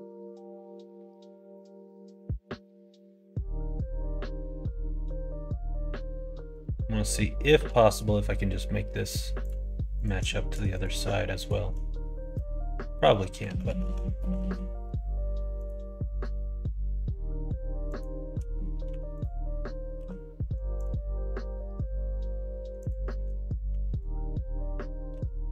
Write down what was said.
I want to see, if possible, if I can just make this match up to the other side as well. Probably can't, but